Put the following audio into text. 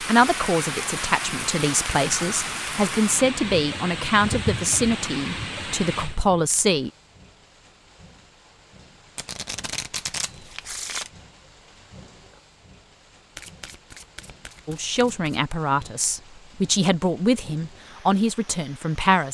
Another cause of its attachment to these places has been said to be on account of the vicinity to the Polar Sea. Sheltering apparatus, which he had brought with him on his return from Paris.